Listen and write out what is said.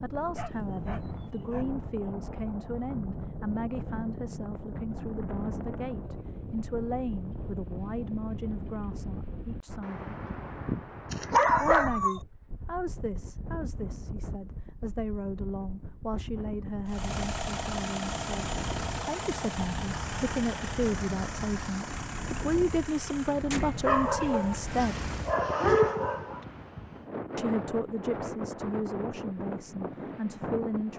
At last, however, the green fields came to an end, and Maggie found herself looking through the bars of a gate into a lane with a wide margin of grass on each side of it. "Why, Maggie, how's this? He said, as they rode along, while she laid her head against her father and said, "Thank you," said Maggie, picking up the food without taking it. "But will you give me some bread and butter and tea instead?" She had taught the gypsies to use a washing basin and to fill in